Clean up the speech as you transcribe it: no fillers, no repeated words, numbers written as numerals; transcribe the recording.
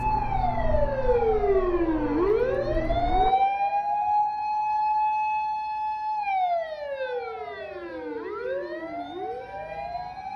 (no speech)